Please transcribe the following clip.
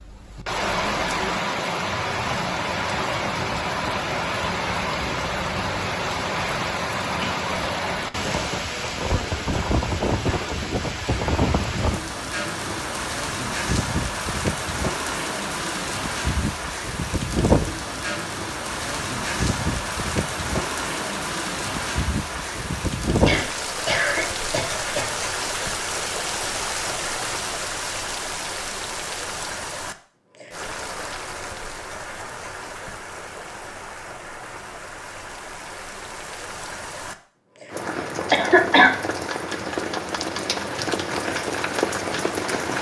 (no speech)